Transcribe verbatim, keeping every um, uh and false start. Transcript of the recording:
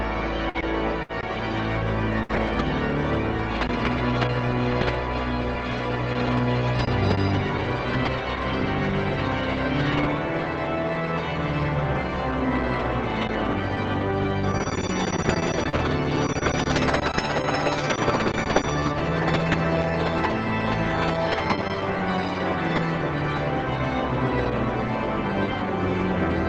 (no speech)